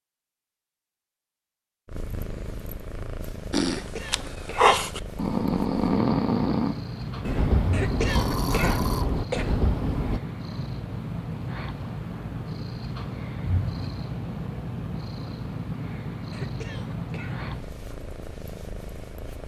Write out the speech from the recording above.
(no speech)